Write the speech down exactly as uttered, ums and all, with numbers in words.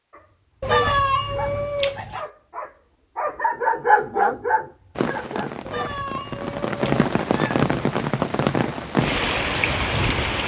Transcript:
(no speech)